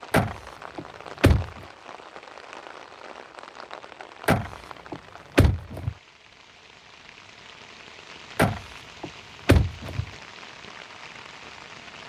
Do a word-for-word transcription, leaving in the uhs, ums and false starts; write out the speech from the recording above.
(no speech)